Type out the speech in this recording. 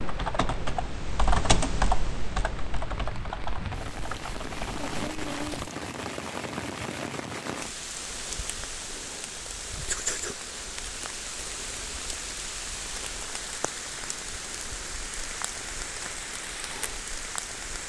(no speech)